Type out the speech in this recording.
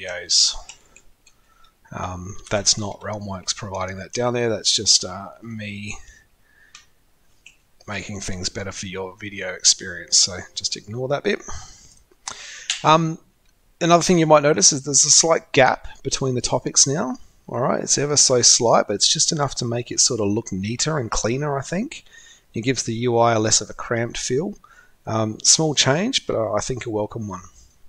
videos. That's not Realmworks providing that down there. That's just me making things better for your video experience. So just ignore that bit. Another thing you might notice is there's a slight gap between the topics now. All right, it's ever so slight, but it's just enough to make it sort of look neater and cleaner, I think. It gives the UI less of a cramped feel. Small change, but I think a welcome one.